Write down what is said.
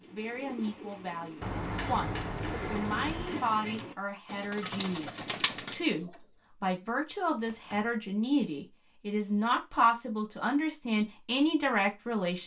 very unequal value. One, the mind and body are heterogeneous. Two, by virtue of this heterogeneity, it is not possible to understand any direct relation